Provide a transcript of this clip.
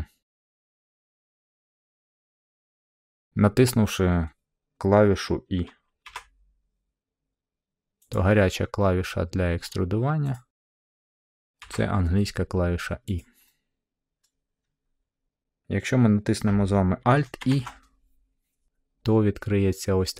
натиснувши клавішу І. То гаряча клавіша для екструдування – це англійська клавіша І. Якщо ми натиснемо з вами Alt-І, то відкриється ось